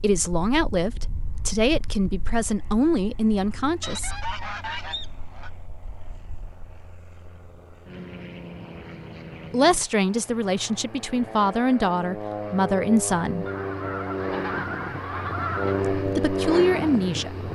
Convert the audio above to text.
It is long outlived. Today it can be present only in the unconscious. Less strained is the relationship between father and daughter, mother and son. The peculiar amnesia.